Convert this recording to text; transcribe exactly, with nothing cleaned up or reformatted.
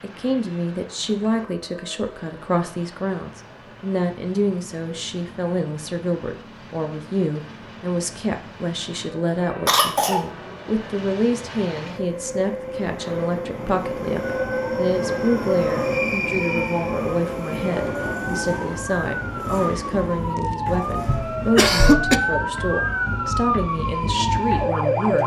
It came to me that she likely took a shortcut across these grounds, and that in doing so she fell in with Sir Gilbert, or with you, and was kept lest she should let out what she'd seen. With the released hand he had snapped the catch on the electric pocket lamp, and in its blue glare he drew the revolver away from my head, and stepping aside, always covering me with his weapon, motioned me to the further store. Stopping me in the street where we were,